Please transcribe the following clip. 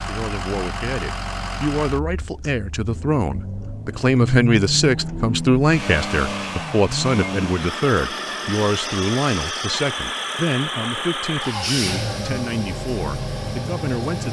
Lord of Warwick added, "You are the rightful heir to the throne. The claim of Henry VI comes through Lancaster, the fourth son of Edward III, yours through Lionel II." Then, on the 15th of June, 1094, the governor went to